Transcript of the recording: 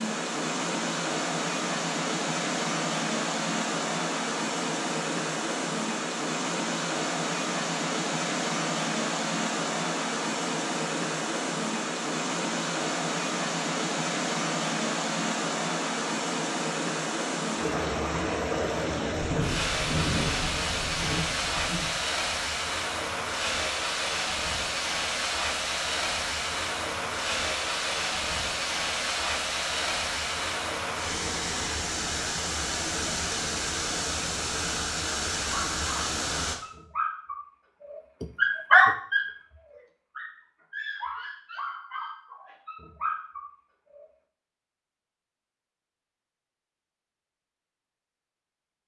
(no speech)